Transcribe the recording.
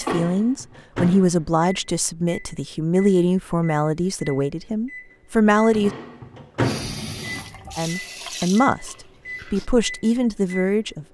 feelings when he was obliged to submit to the humiliating formalities that awaited him? Formalities and must be pushed even to the verge of